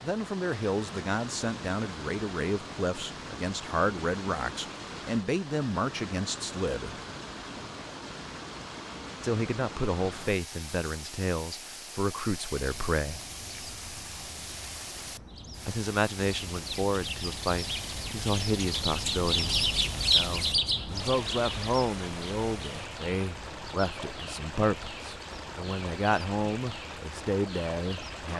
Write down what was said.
Then from their hills the gods sent down a great array of cliffs against hard red rocks, and bade them march against Slid. Still he could not put a whole faith in veterans' tales, for recruits were their prey. As his imagination went forward to a fight, he saw hideous possibilities. Now, when folks left home in the old days, they left it with some purpose. And when they got home, they stayed there and